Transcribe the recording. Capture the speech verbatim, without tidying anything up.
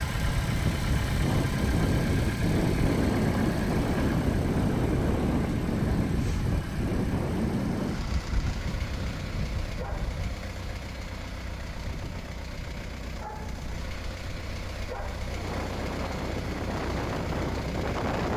(no speech)